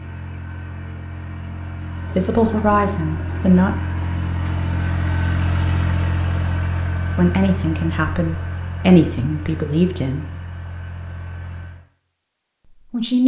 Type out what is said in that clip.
Visible horizon, the nut. When anything can happen, anything be believed in. When she